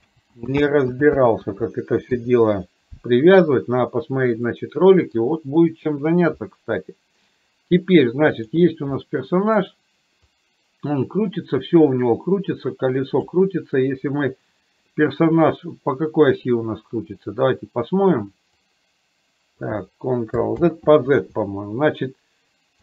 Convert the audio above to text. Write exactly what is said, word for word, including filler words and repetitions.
не разбирался, как это все дело привязывать. Надо посмотреть, значит, ролики. Вот будет чем заняться, кстати. Теперь, значит, есть у нас персонаж. Он крутится, все у него крутится, колесо крутится. Если мы персонаж, по какой оси у нас крутится? Давайте посмотрим. Так, Ctrl Z, по Z, по-моему. Значит,